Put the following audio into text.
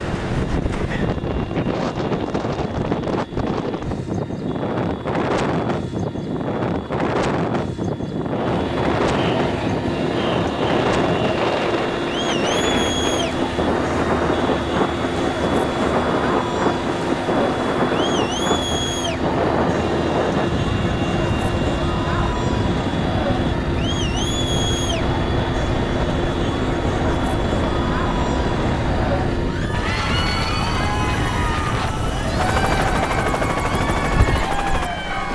(no speech)